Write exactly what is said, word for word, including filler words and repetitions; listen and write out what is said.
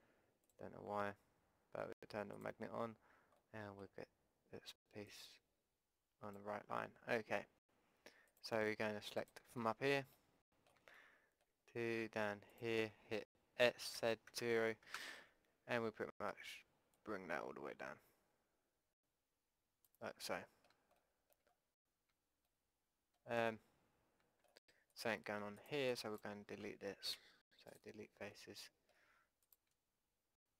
Don't know why, but we'll turn the magnet on and we'll get this piece on the right line. Okay, so we're going to select from up here to down here, hit S Z zero, and we'll pretty much bring that all the way down, like so. Um, something going on here, so we're going to delete this. So delete faces.